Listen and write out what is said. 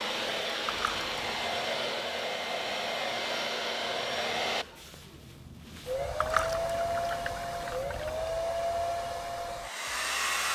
(no speech)